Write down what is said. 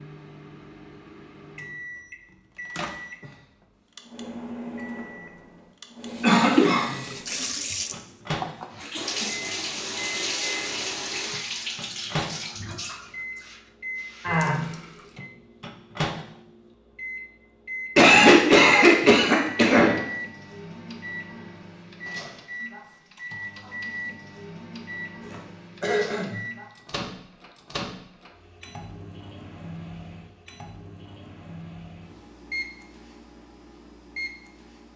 (no speech)